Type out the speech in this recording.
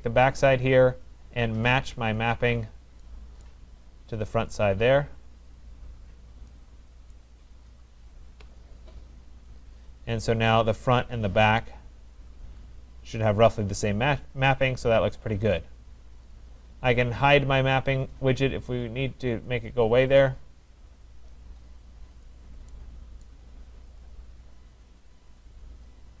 the back side here and match my mapping to the front side there. And so now the front and the back should have roughly the same mapping, so that looks pretty good. I can hide my mapping widget if we need to make it go away there.